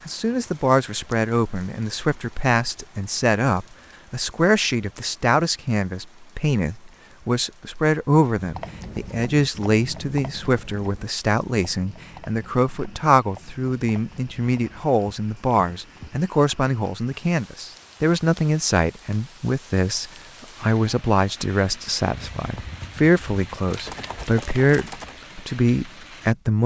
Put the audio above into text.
As soon as the bars were spread open and the swifter passed and set up, a square sheet of the stoutest canvas, painted, was spread over them, the edges laced to the swifter with a stout lacing, and the crowfoot toggled through the intermediate holes in the bars and the corresponding holes in the canvas. There was nothing in sight, and with this I was obliged to rest satisfied. Fearfully close, but appeared to be at the